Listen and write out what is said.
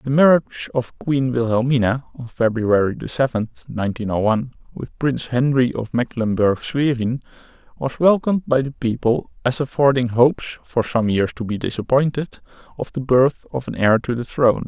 The marriage of Queen Wilhelmina on February the 7th, 1901, with Prince Henry of Mecklenburg-Schwerin was welcomed by the people as affording hopes, for some years to be disappointed, of the birth of an heir to the throne.